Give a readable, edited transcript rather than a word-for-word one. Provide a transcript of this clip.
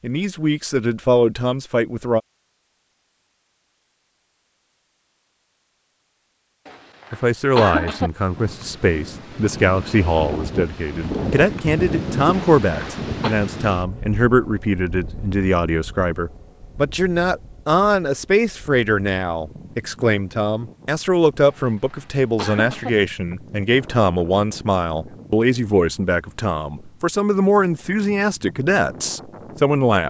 In these weeks that had followed Tom's fight with Rob, sacrificed their lives in conquest of space, this Galaxy Hall was dedicated. Cadet Candidate Tom Corbett, announced Tom, and Herbert repeated it into the audio scriber. But you're not on a space freighter now, exclaimed Tom. Astro looked up from Book of Tables on Astrogation and gave Tom a wan smile. A lazy voice in back of Tom. For some of the more enthusiastic cadets. Someone laughed.